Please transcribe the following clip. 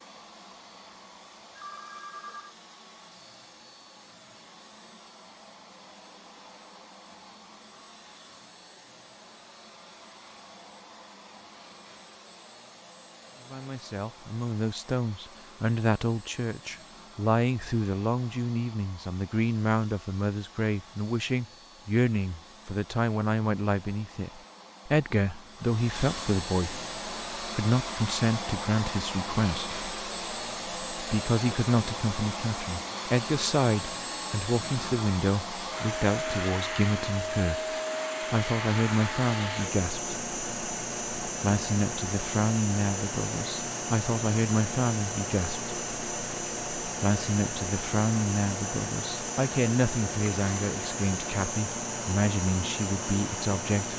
I find myself among those stones under that old church, lying through the long June evenings on the green mound of the mother's grave, and wishing, yearning for the time when I might lie beneath it. Edgar, though he felt for the boy, could not consent to grant his request, because he could not accompany Catherine. Edgar sighed, and walking to the window, looked out towards Gimmerton Kirk. I thought I heard my father, he gasped, glancing up to the frowning nave above us. I thought I heard my father, he gasped, glancing up to the frowning nave above us. I care nothing for his anger, exclaimed Cathy, imagining she would be its object.